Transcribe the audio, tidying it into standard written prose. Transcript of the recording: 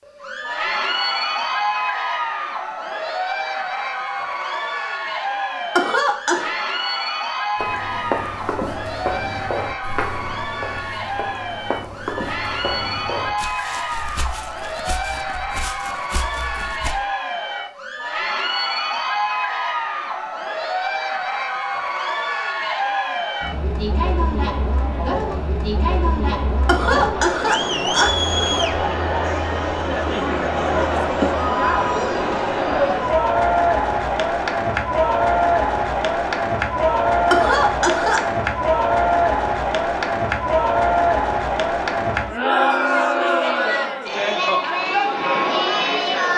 (no speech)